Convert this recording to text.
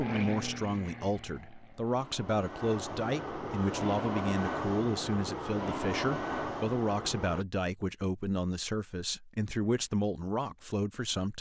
be more strongly altered. The rock's about a closed dike, in which lava began to cool as soon as it filled the fissure, while the rock's about a dike which opened on the surface, and through which the molten rock flowed for some time.